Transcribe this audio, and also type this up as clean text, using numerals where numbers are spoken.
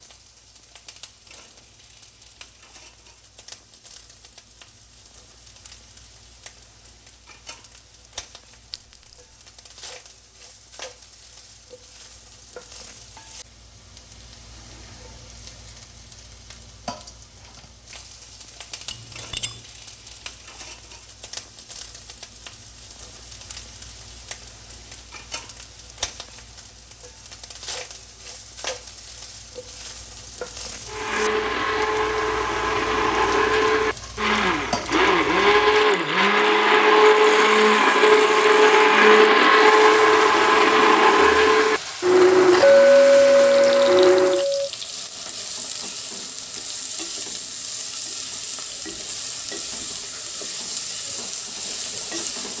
(no speech)